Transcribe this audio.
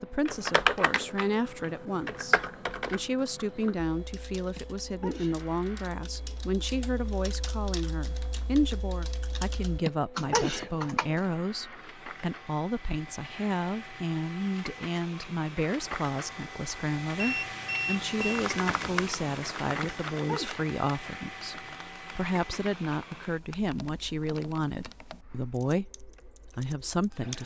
The princess, of course, ran after it at once, and she was stooping down to feel if it was hidden in the long grass, when she heard a voice calling her. "Ingiborg!" "I can give up my best bow and arrows, and all the paints I have, and my bear's claws necklace, grandmother." Uncheedah was not fully satisfied with the boy's free offerings. Perhaps it had not occurred to him what she really wanted. "The boy, I have something to